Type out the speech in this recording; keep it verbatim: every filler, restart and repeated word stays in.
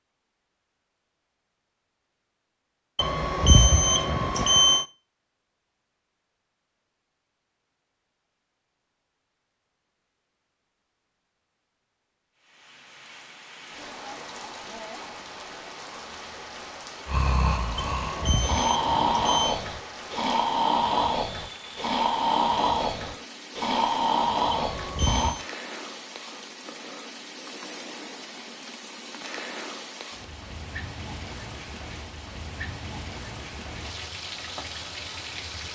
(no speech)